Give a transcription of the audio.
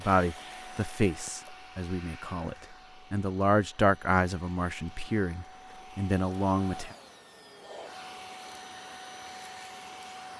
body, the face, as we may call it, and the large dark eyes of a Martian peering, and then a long metallic